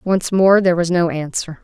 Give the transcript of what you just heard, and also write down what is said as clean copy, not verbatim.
Once more there was no answer.